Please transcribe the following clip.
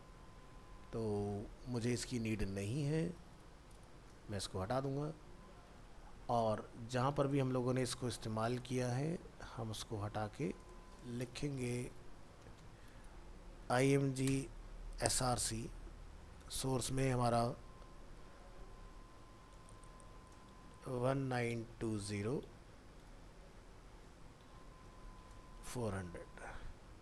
तो मुझे इसकी नीड नहीं है, मैं इसको हटा दूँगा। और जहाँ पर भी हम लोगों ने इसको इस्तेमाल किया है हम उसको हटा के लिखेंगे img src। सोर्स में हमारा 1920 400